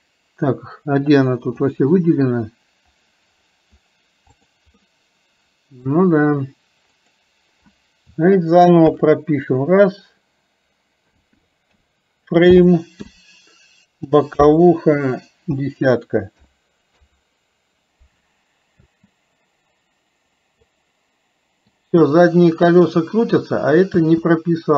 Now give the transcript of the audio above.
Так, а где она тут вообще выделена? Ну да. Давайте заново пропишем. Раз. Фрейм. Боковуха десятка. Все, задние колеса крутятся, а это не прописал.